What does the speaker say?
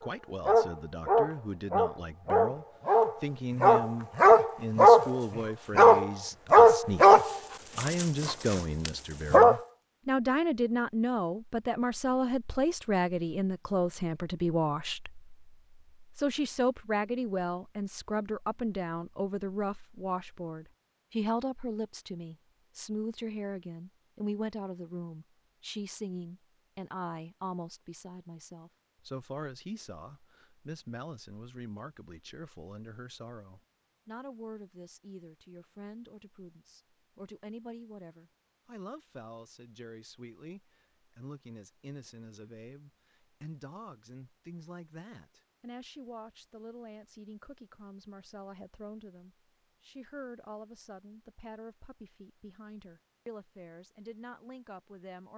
"Quite well," said the doctor, who did not like Beryl, thinking him, in the schoolboy phrase, a sneak. "I am just going, Mr. Beryl." Now Dinah did not know but that Marcella had placed Raggedy in the clothes hamper to be washed. So she soaped Raggedy well and scrubbed her up and down over the rough washboard. She held up her lips to me, smoothed her hair again, and we went out of the room, she singing, and I almost beside myself. So far as he saw, Miss Mallison was remarkably cheerful under her sorrow. "Not a word of this either to your friend or to Prudence, or to anybody whatever." "I love fowls," said Jerry sweetly, and looking as innocent as a babe, "and dogs and things like that." And as she watched the little ants eating cookie crumbs Marcella had thrown to them, she heard all of a sudden the patter of puppy feet behind her. Real affairs, and did not link up with them or